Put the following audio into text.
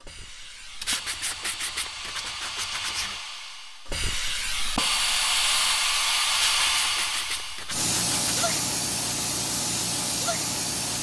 (no speech)